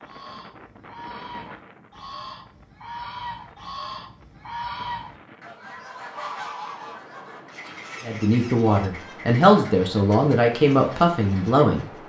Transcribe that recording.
Head beneath the water, and held it there so long that I came up puffing and blowing.